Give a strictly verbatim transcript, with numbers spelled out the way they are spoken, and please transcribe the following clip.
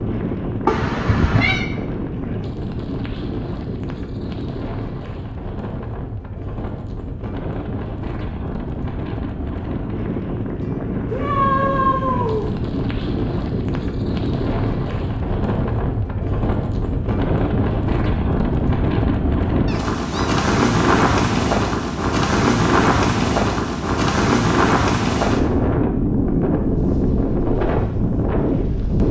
(no speech)